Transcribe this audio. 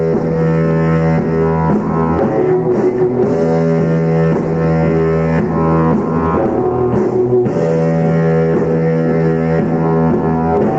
(no speech)